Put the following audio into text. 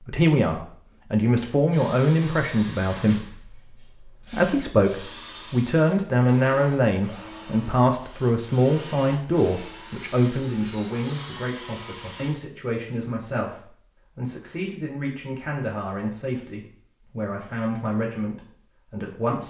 But here we are, and you must form your own impressions about him." As he spoke, we turned down a narrow lane and passed through a small side door which opened into a wing of the great hospital. In the same situation as myself, and succeeded in reaching Kandahar in safety, where I found my regiment, and at once